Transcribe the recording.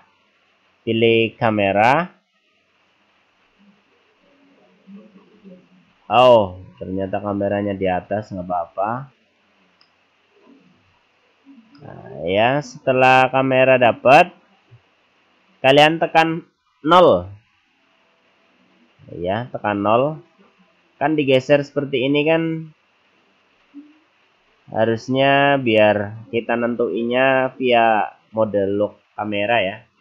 Pilih kamera. Oh, ternyata kameranya di atas, nggak apa-apa. Nah, ya, setelah kamera dapat, kalian tekan 0. Ya, tekan 0. Kan digeser seperti ini kan. Harusnya biar kita nentuinnya via mode lock kamera ya.